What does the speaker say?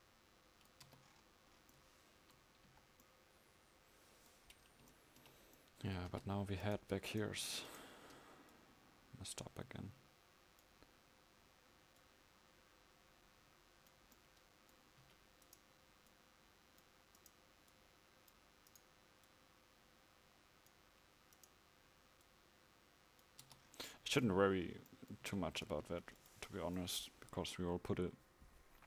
Yeah, but now we head back here. Stop again. I shouldn't worry too much about that, to be honest, because we will put a